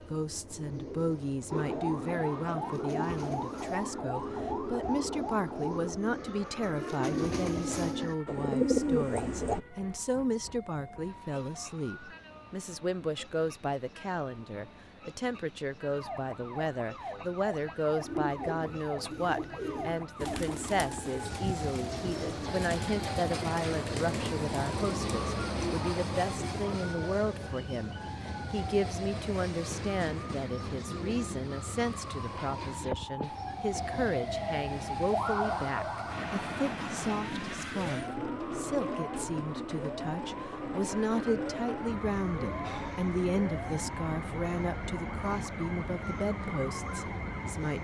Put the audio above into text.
Ghosts and bogies might do very well for the island of Tresco, but Mr. Barkley was not to be terrified with any such old wives' stories, and so Mr. Barkley fell asleep. Mrs. Wimbush goes by the calendar. The temperature goes by the weather goes by God knows what, and the princess is easily heated. When I hint that a violent rupture with our hostess would be the best thing in the world for him, he gives me to understand that if his reason assents to the proposition, his courage hangs woefully back. A thick, soft scarf, silk it seemed to the touch, was knotted tightly rounded, and the end of the scarf ran up to the crossbeam above the bedposts, as might